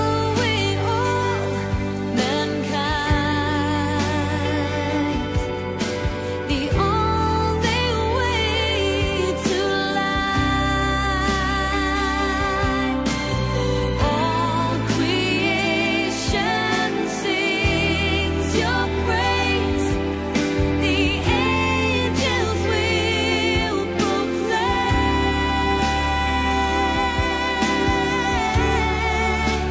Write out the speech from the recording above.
(no speech)